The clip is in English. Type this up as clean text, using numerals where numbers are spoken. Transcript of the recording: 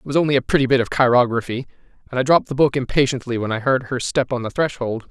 was only a pretty bit of chirography, and I dropped the book impatiently when I heard her step on the threshold.